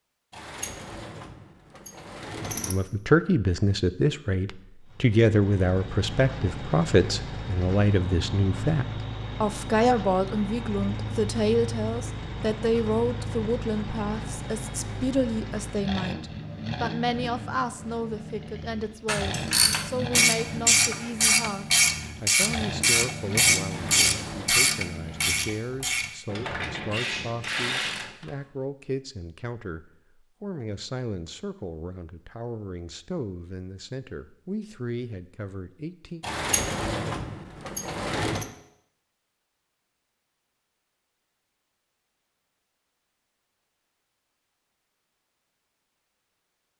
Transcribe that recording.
Of the turkey business at this rate, together with our prospective profits in the light of this new fact. Of Geierbald and Wiglund, the tale tells that they rode the woodland paths as speedily as they might. But many of us know the thicket and its way, so we make not the easy hard. I found a store full of loungers who patronized the chairs, soap, starch boxes, mackerel kits, and counter, forming a silent circle around a towering stove in the center. We three had covered 18...